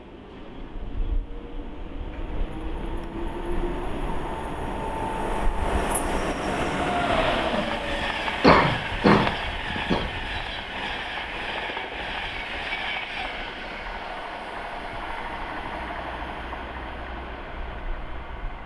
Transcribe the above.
(no speech)